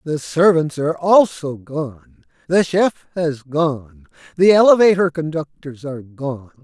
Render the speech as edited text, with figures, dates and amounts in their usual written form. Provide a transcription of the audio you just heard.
The servants are also gone. The chef has gone. The elevator conductors are gone.